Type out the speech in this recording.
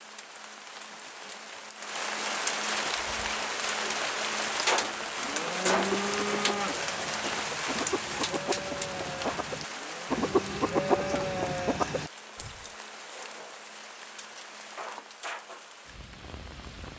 (no speech)